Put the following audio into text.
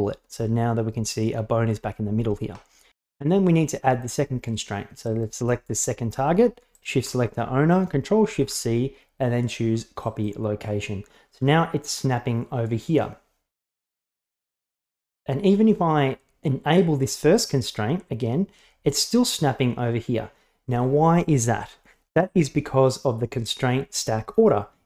So now that we can see our bone is back in the middle here. And then we need to add the second constraint. So let's select the second target, shift select our owner, control shift C, and then choose copy location. So now it's snapping over here. And even if I enable this first constraint again, it's still snapping over here. Now, why is that? That is because of the constraint stack order.